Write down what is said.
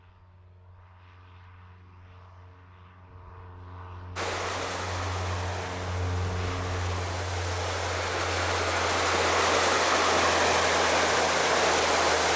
(no speech)